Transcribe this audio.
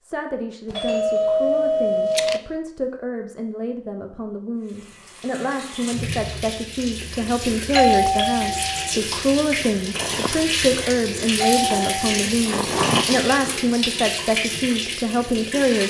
Sad that he should have done so cruel a thing, the prince took herbs and laid them upon the wound, and at last he went to fetch Bécafigue to help him carry her to the house. So cruel a thing, the prince took herbs and laid them upon the wound, and at last he went to fetch Bécafigue to help him carry her